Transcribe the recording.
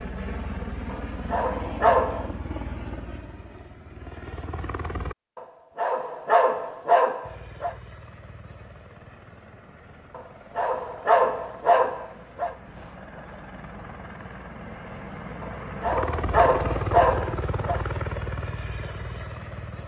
(no speech)